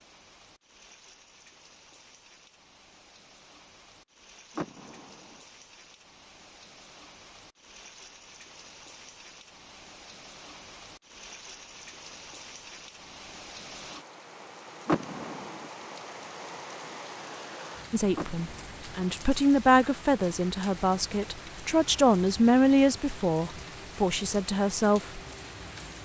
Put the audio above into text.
Apron, and putting the bag of feathers into her basket, trudged on as merrily as before, for she said to herself,